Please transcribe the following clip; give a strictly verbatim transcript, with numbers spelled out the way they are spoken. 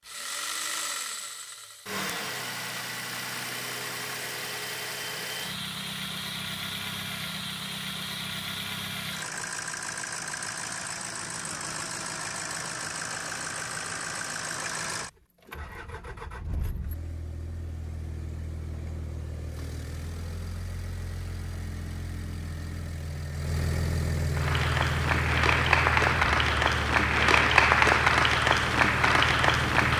(no speech)